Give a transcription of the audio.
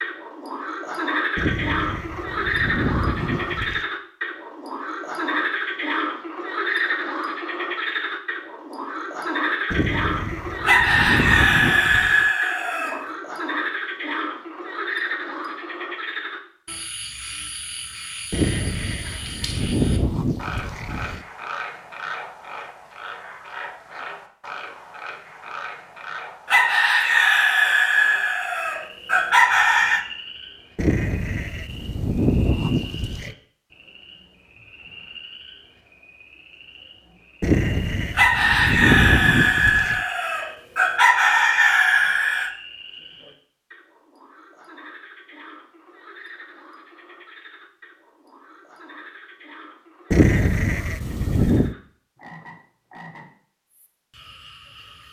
(no speech)